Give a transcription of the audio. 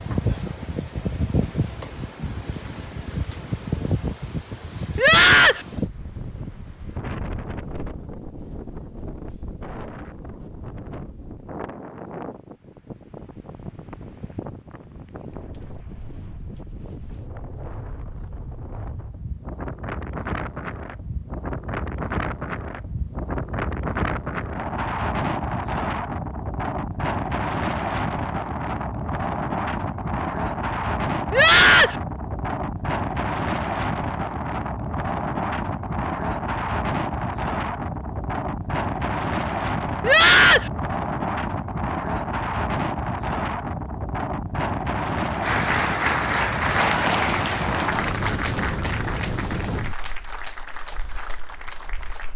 (no speech)